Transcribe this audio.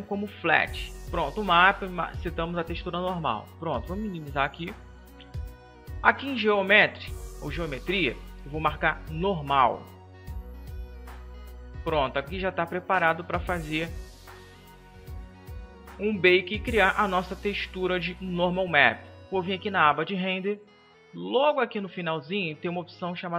como flat. Pronto, o mapa, setamos a textura normal. Pronto, vamos minimizar aqui. Aqui em Geometry, ou Geometria, eu vou marcar normal. Pronto, aqui já está preparado para fazer um bake e criar a nossa textura de Normal Map. Vou vir aqui na aba de Render. Logo aqui no finalzinho tem uma opção chamada